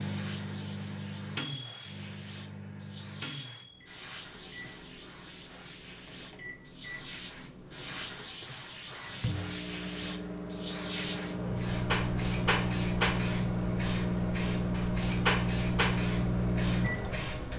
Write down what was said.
(no speech)